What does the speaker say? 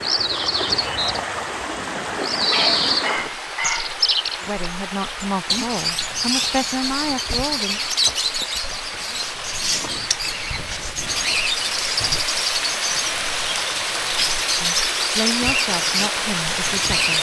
Wedding had not come off at all. How much better am I after all then? Blame yourself, not him, if you suffer.